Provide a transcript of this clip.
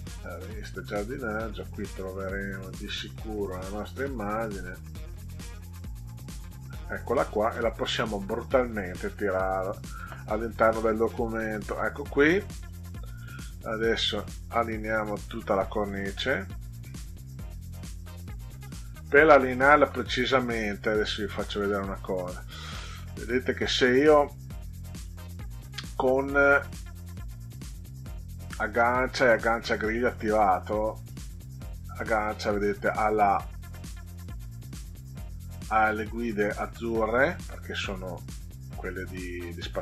la rivista giardinaggio. Qui troveremo di sicuro la nostra immagine, eccola qua, e la possiamo brutalmente tirare all'interno del documento. Ecco qui. Adesso allineiamo tutta la cornice. Per allinearla precisamente, adesso vi faccio vedere una cosa. Vedete che se io con aggancia e aggancia griglia attivato, aggancia, vedete, alle guide azzurre, perché sono quelle di